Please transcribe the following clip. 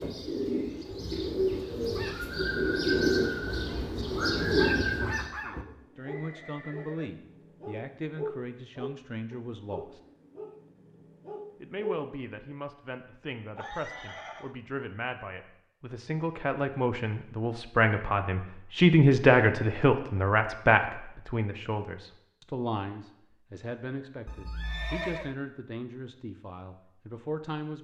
During which Duncan believed the active and courageous young stranger was lost. It may well be that he must vent the thing that oppressed him, or be driven mad by it. With a single cat-like motion, the wolf sprang upon him, sheathing his dagger to the hilt in the rat's back between the shoulders. The lines, as had been expected, he just entered the dangerous defile, and before time was